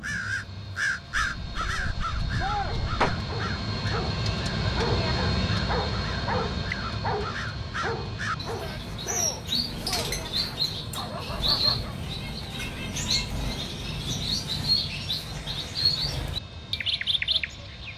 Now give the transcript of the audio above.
(no speech)